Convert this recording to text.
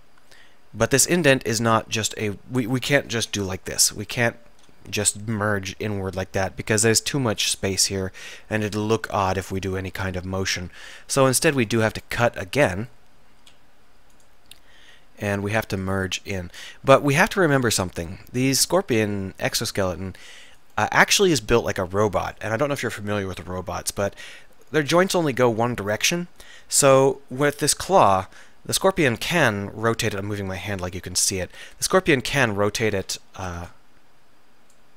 But this indent is not just a... We can't just do like this. We can't just merge inward like that, because there's too much space here, and it'll look odd if we do any kind of motion. So instead we do have to cut again, and we have to merge in. But we have to remember something. The Scorpion exoskeleton actually is built like a robot, and I don't know if you're familiar with the robots, but their joints only go one direction. So with this claw, the Scorpion can rotate it. I'm moving my hand like you can see it. The Scorpion can rotate it